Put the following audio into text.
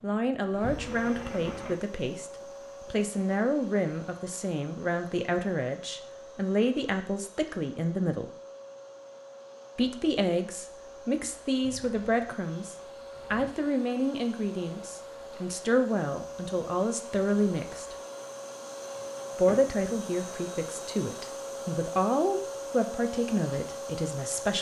Line a large round plate with the paste, place a narrow rim of the same round the outer edge, and lay the apples thickly in the middle. Beat the eggs, mix these with the breadcrumbs, add the remaining ingredients, and stir well until all is thoroughly mixed. Pour the title here prefixed to it, and with all who have partaken of it, it is an especial